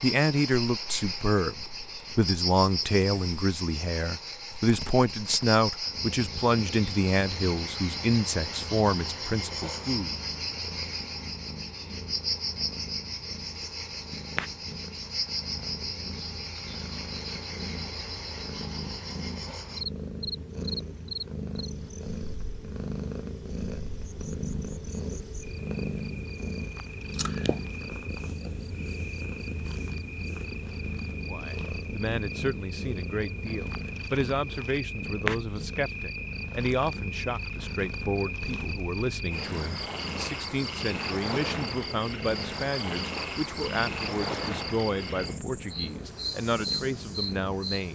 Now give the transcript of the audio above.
The anteater looked superb, with his long tail and grizzly hair, with his pointed snout, which is plunged into the anthills whose insects form its principal food. The man had certainly seen a great deal, but his observations were those of a skeptic, and he often shocked the straightforward people who were listening to him. In the 16th century, missions were founded by the Spaniards, which were afterwards destroyed by the Portuguese, and not a trace of them now remains.